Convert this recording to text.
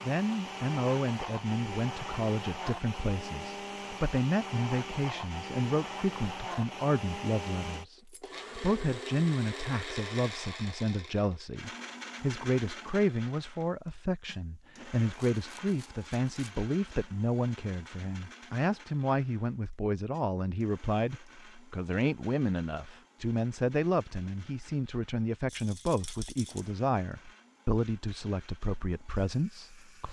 Then M.O. and Edmund went to college at different places, but they met in vacations and wrote frequent and ardent love letters. Both had genuine attacks of lovesickness and of jealousy. His greatest craving was for affection, and his greatest grief the fancied belief that no one cared for him. I asked him why he went with boys at all, and he replied, "'Cause there ain't women enough." 2 men said they loved him, and he seemed to return the affection of both with equal desire. Ability to select appropriate presents,